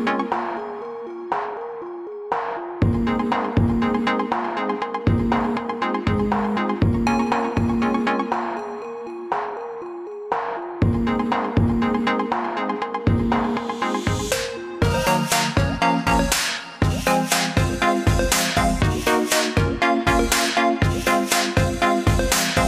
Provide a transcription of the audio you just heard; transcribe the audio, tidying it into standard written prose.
(no speech)